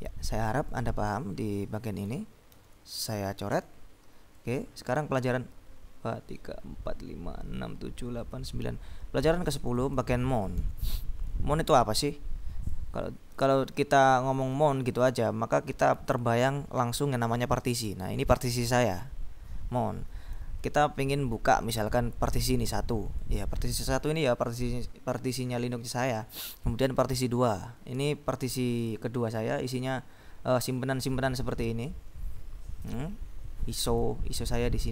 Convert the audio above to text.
Ya, saya harap Anda paham di bagian ini. Saya coret. Oke, sekarang pelajaran 2, 3, 4, 5, 6, 7, 8, 9. Pelajaran ke-10 bagian mon. Mon itu apa sih? Kalau kita ngomong mon gitu aja, maka kita terbayang langsung yang namanya partisi. Nah, ini partisi saya. Mon. Kita pengen buka misalkan partisi ini 1. Ya, partisi 1 ini ya partisinya Linux saya. Kemudian partisi 2. Ini partisi kedua saya, isinya simpenan-simpenan seperti ini. ISO saya di sini.